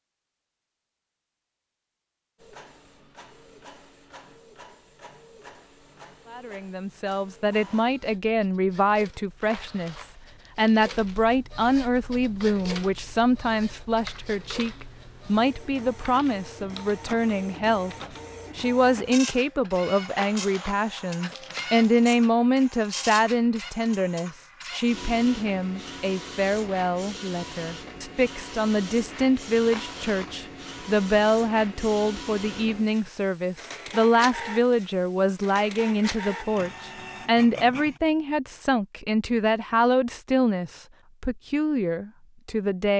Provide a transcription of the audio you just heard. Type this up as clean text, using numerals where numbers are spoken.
flattering themselves that it might again revive to freshness, and that the bright unearthly bloom which sometimes flushed her cheek might be the promise of returning health. She was incapable of angry passions, and in a moment of saddened tenderness, she penned him a farewell letter. Fixed on the distant village church, the bell had tolled for the evening service. The last villager was lagging into the porch, and everything had sunk into that hallowed stillness peculiar to the day.